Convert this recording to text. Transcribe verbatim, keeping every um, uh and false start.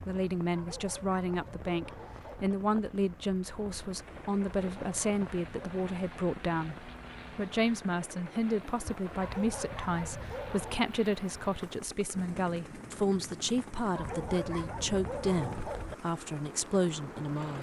The leading man was just riding up the bank, and the one that led Jim's horse was on the bit of a sand bed that the water had brought down. But James Marston, hindered possibly by domestic ties, was captured at his cottage at Specimen Gully. Forms the chief part of the deadly Choke Dam after an explosion in a mine.